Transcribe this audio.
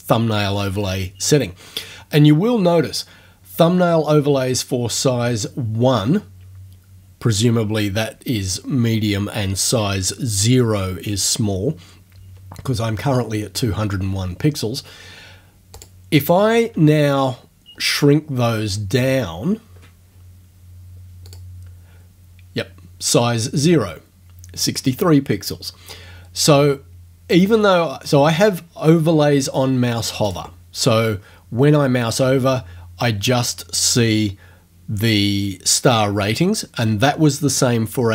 thumbnail overlay setting. And you will notice thumbnail overlays for size 1, presumably that is medium, and size 0 is small, because I'm currently at 201 pixels. If I now shrink those down, yep, size 0, 63 pixels. So even though, I have overlays on mouse hover. So when I mouse over, I just see the star ratings, and that was the same for